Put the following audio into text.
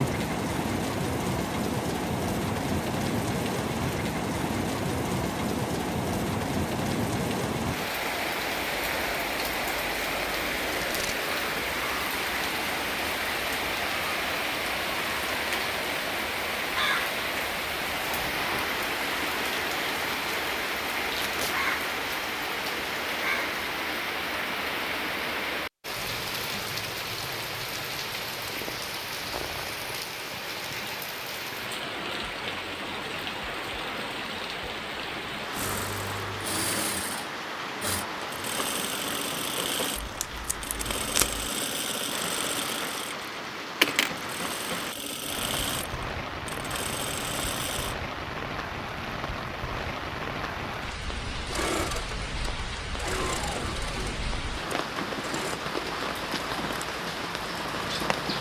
(no speech)